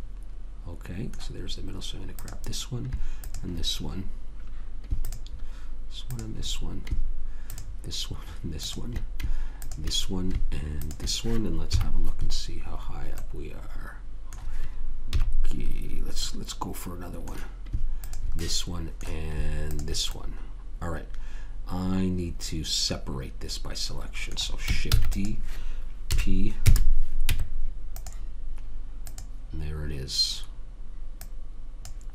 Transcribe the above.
Okay, so there's the middle, so I'm going to grab this one and this one. This one and this one. This one and this one. This one and this one, and let's have a look and see how high up we are. Okay, let's go for another one. This one and this one. All right, I need to separate this by selection, so Shift D, P, and there it is.